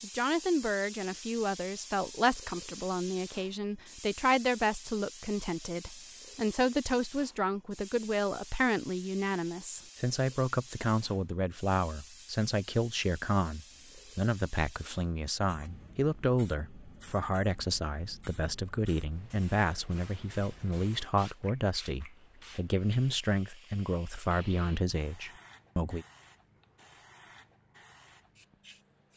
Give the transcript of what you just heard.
Jonathan Burge and a few others felt less comfortable on the occasion. They tried their best to look contented, and so the toast was drunk with a goodwill apparently unanimous. Since I broke up the council with the Red Flower, since I killed Shere Khan, none of the pack could fling me aside. He looked older, for hard exercise, the best of good eating, and baths whenever he felt in the least hot or dusty, had given him strength and growth far beyond his age. Mowgli.